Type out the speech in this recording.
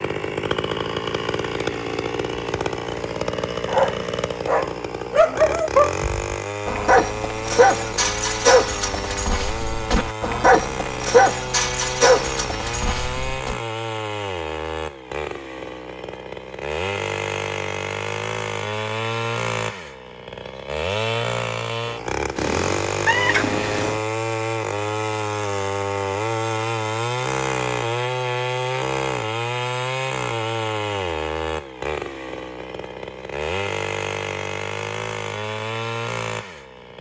(no speech)